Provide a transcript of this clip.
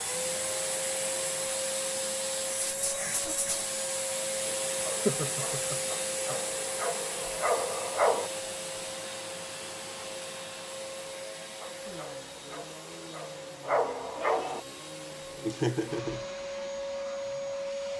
(no speech)